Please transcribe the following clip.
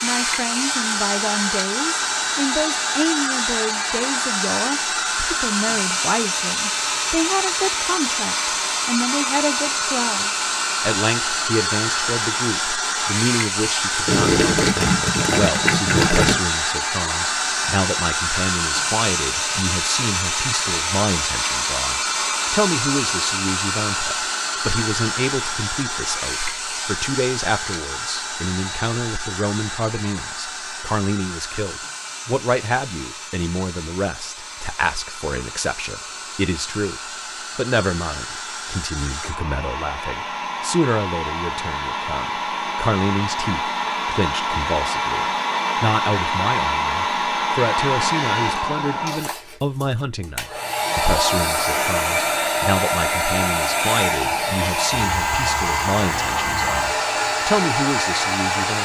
my friends in bygone days, in those amiable days of yore, people married wisely. They had a good contract, and then they had a good quarrel. At length he advanced toward the group, the meaning of which he could not comprehend. Well, said the professor, said Franz, now that my companion is quieted, and you have seen how peaceful my intentions are, tell me who is this Luigi Vampa? But he was unable to complete this oath, for 2 days afterwards, in an encounter with the Roman Carabiniers, Carlini was killed. What right have you, any more than the rest, to ask for an exception? It is true. But never mind, continued Cucumetto, laughing. Sooner or later your turn will come. Carlini's teeth clenched convulsively. Not out of my honor, for at Terracina I was plundered even of my hunting knife. Professor, said Franz, now that my companion is quieted, and you have seen how peaceful my intentions are, tell me who is this Luigi Vampa?